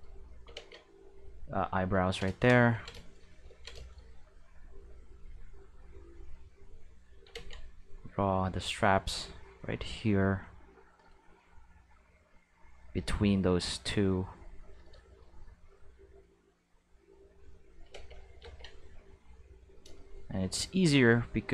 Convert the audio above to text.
eyebrows right there. Draw the straps right here between those two. And it's easier because